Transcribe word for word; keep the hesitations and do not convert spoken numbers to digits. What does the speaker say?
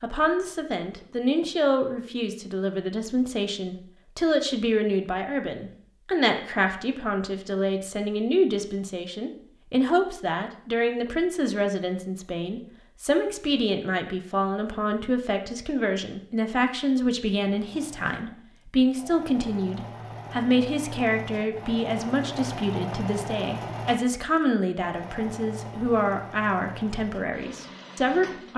Upon this event, the nuncio refused to deliver the dispensation till it should be renewed by Urban, and that crafty pontiff delayed sending a new dispensation, in hopes that, during the prince's residence in Spain, some expedient might be fallen upon to effect his conversion, and the factions which began in his time, being still continued, have made his character be as much disputed to this day as is commonly that of princes who are our contemporaries. Several